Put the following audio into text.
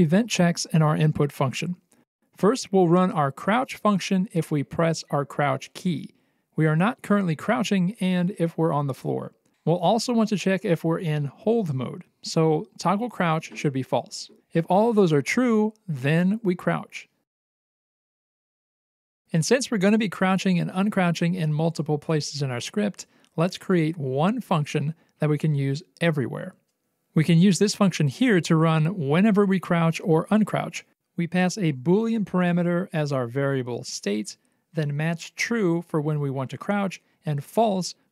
event checks in our input function. First, we'll run our crouch function if we press our crouch key. We are not currently crouching and if we're on the floor. We'll also want to check if we're in hold mode, so toggle crouch should be false. If all of those are true, then we crouch. And since we're going to be crouching and uncrouching in multiple places in our script, let's create one function that we can use everywhere. We can use this function here to run whenever we crouch or uncrouch. We pass a Boolean parameter as our variable state, then match true for when we want to crouch and false